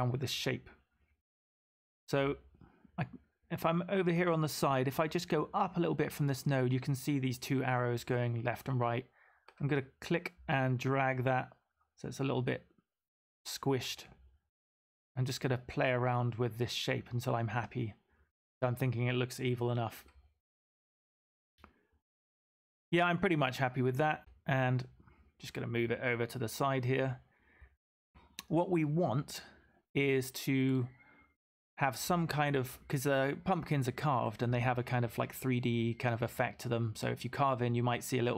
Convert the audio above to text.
with this shape. So if I'm over here on the side, if I just go up a little bit from this node, you can see these two arrows going left and right. I'm going to click and drag that so it's a little bit squished. I'm just going to play around with this shape until I'm happy. I'm thinking it looks evil enough. Yeah, I'm pretty much happy with that, and just going to move it over to the side here. What we want is to have some kind of, because pumpkins are carved and they have a kind of like 3D kind of effect to them. So if you carve in, you might see a little